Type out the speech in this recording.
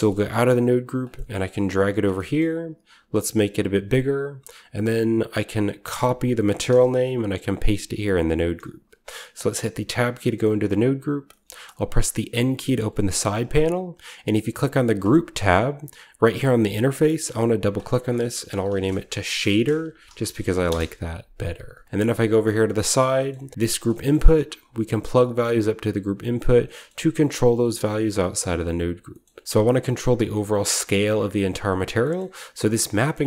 they'll go out of the node group, and I can drag it over here. Let's make it a bit bigger, and then I can copy the material name and I can paste it here in the node group. So let's hit the tab key to go into the node group. I'll press the N key to open the side panel, and if you click on the group tab right here on the interface, I want to double click on this and I'll rename it to shader just because I like that better. And then if I go over here to the side, this group input, we can plug values up to the group input to control those values outside of the node group. So I want to control the overall scale of the entire material. So this mapping